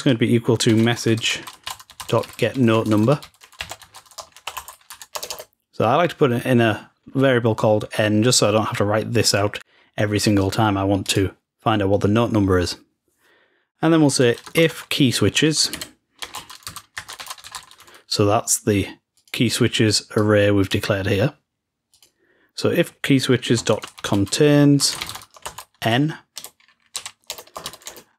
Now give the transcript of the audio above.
going to be equal to message.getNoteNumber. So I like to put it in a variable called n, just so I don't have to write this out every single time I want to find out what the note number is. And then we'll say if key switches. So that's the key switches array we've declared here. So if key switches.contains n,